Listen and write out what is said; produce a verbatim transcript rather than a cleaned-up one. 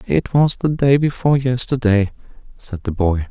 "It was the day before yesterday," said the boy.